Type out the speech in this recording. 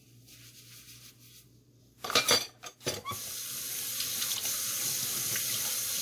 (no speech)